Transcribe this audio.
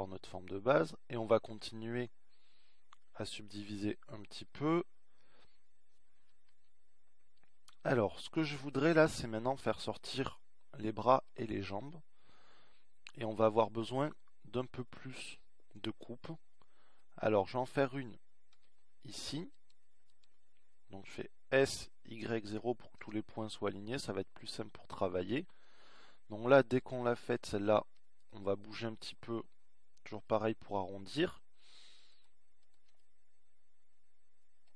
notre forme de base et on va continuer à subdiviser un petit peu. Alors ce que je voudrais là, c'est maintenant faire sortir les bras et les jambes et on va avoir besoin d'un peu plus de coupe. Alors je vais en faire une ici, donc je fais S, Y0 pour que tous les points soient alignés, ça va être plus simple pour travailler. Donc là, dès qu'on l'a faite, celle-là, on va bouger un petit peu, toujours pareil pour arrondir.